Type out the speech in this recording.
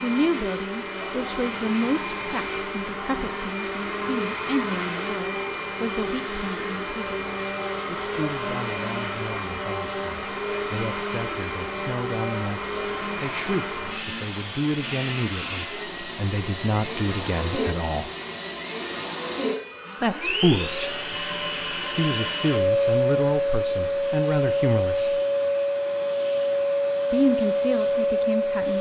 The new building, which was the most cracked and decrepit thing to be seen anywhere in the world, was the weak point in the puzzle. It scooted down a long hill on one side. They upset and got snow down the next. They shrieked that they would do it again immediately, and they did not do it again at all. "That's foolish." He was a serious and literal person, and rather humorless. Being concealed, it became patent